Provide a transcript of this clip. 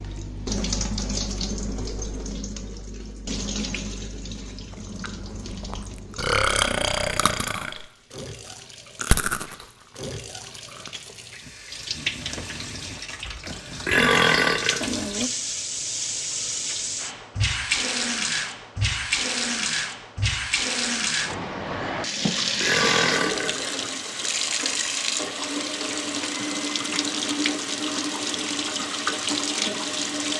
(no speech)